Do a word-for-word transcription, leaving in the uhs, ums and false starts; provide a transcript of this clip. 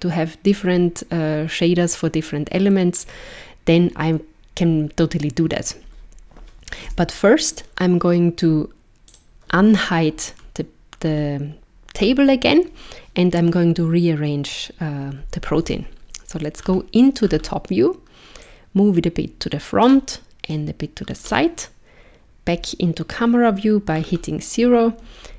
to have different uh, shaders for different elements, then I can totally do that. But first I'm going to unhide the, the table again, and I'm going to rearrange uh, the protein. So let's go into the top view, move it a bit to the front and a bit to the side, back into camera view by hitting zero,